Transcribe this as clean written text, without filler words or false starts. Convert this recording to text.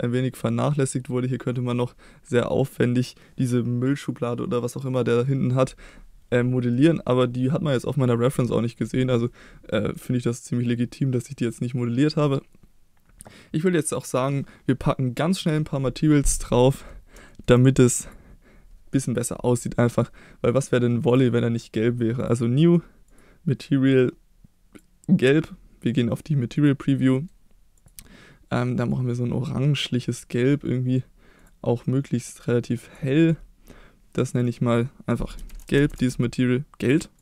ein wenig vernachlässigt wurde. Hier könnte man noch sehr aufwendig diese Müllschublade oder was auch immer der da hinten hat, modellieren, aber die hat man jetzt auf meiner Reference auch nicht gesehen, also finde ich das ziemlich legitim, dass ich die jetzt nicht modelliert habe. Ich will jetzt auch sagen, wir packen ganz schnell ein paar Materials drauf, damit es ein bisschen besser aussieht einfach, weil was wäre denn Volley, wenn er nicht gelb wäre? Also New, Material, gelb, wir gehen auf die Material Preview, da machen wir so ein orangeliches Gelb, irgendwie auch möglichst relativ hell, das nenne ich mal einfach gelb, dieses Material, Geld,